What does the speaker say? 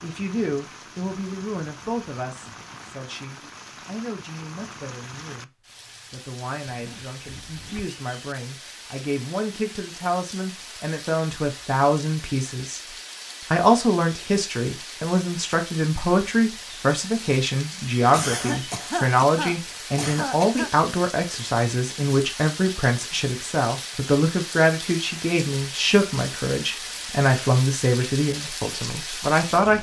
If you do, it will be the ruin of both of us, said she. I know Jeannie much better than you. But the wine I had drunk had confused my brain. I gave one kick to the talisman, and it fell into 1,000 pieces. I also learned history, and was instructed in poetry, versification, geography, phrenology, and in all the outdoor exercises in which every prince should excel. But the look of gratitude she gave me shook my courage, and I flung the saber to the earth. But I thought I